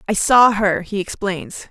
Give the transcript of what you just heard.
I saw her, he explains.